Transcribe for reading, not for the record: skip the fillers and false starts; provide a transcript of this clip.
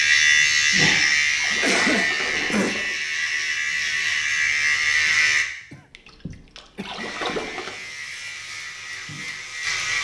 (no speech)